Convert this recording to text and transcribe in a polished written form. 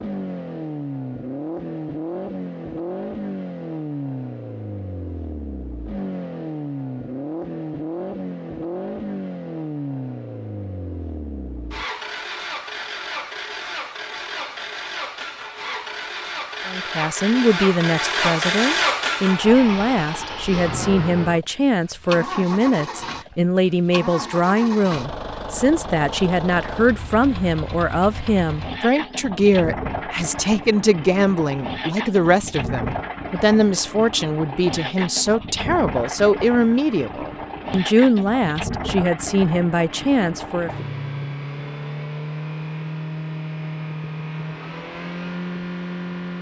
Casson would be the next president. In June last, she had seen him by chance for a few minutes in Lady Mabel's drawing room. Since that, she had not heard from him or of him. Frank Tregear has taken to gambling like the rest of them. But then the misfortune would be to him so terrible, so irremediable. In June last, she had seen him by chance for a few